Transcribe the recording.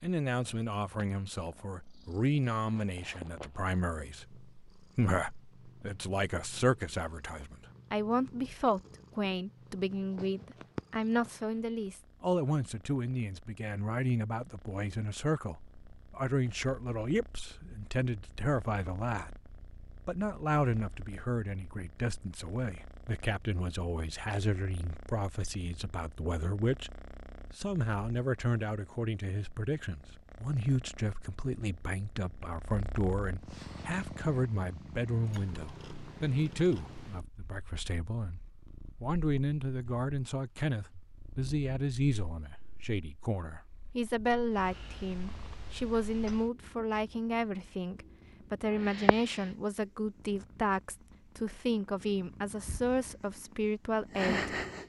an announcement offering himself for re-nomination at the primaries. It's like a circus advertisement. I won't be fought, Quain, to begin with. I'm not so in the least. All at once, the two Indians began riding about the boys in a circle, uttering short little yips intended to terrify the lad, but not loud enough to be heard any great distance away. The captain was always hazarding prophecies about the weather, which somehow never turned out according to his predictions. One huge drift completely banked up our front door and half covered my bedroom window. Then he, too, left the breakfast table and, wandering into the garden, saw Kenneth busy at his easel in a shady corner. Isabel liked him. She was in the mood for liking everything, but her imagination was a good deal taxed to think of him as a source of spiritual aid.